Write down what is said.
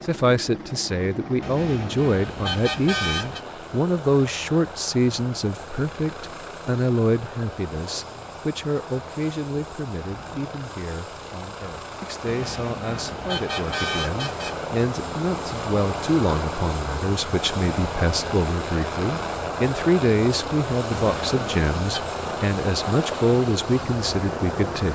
Suffice it to say that we all enjoyed on that evening one of those short seasons of perfect, unalloyed happiness which are occasionally permitted even here on earth. The next day saw us hard at work again, and, not to dwell too long upon matters which may be passed over briefly, in 3 days we had the box of gems, and as much gold as we considered we could take.